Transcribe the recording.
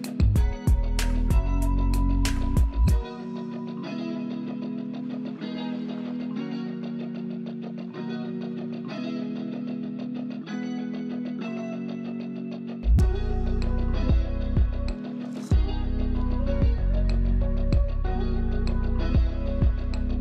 (no speech)